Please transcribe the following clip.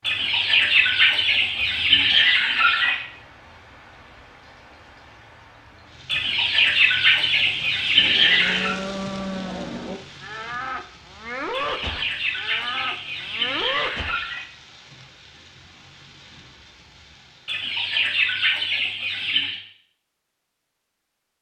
(no speech)